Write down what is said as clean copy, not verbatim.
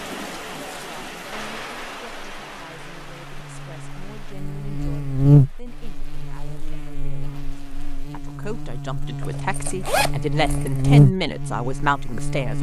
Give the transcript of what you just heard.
I jumped into a taxi, and in less than 10 minutes I was mounting the stairs